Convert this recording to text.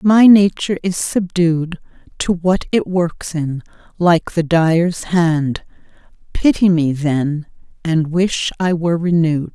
My nature is subdued to what it works in, like the dyer's hand. Pity me, then, and wish I were renewed.